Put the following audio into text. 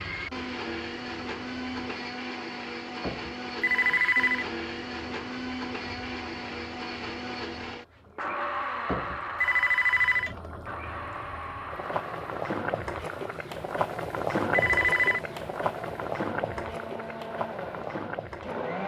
(no speech)